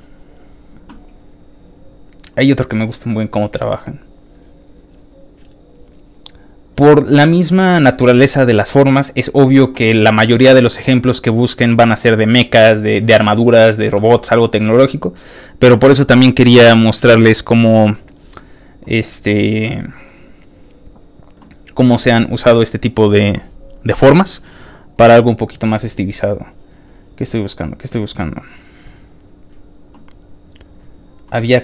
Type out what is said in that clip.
Hay otro que me gusta muy bien cómo trabajan. Por la misma naturaleza de las formas, es obvio que la mayoría de los ejemplos que busquen van a ser de mechas, de armaduras, de robots, algo tecnológico. Pero por eso también quería mostrarles cómo se han usado este tipo de formas para algo un poquito más estilizado. ¿Qué estoy buscando? Había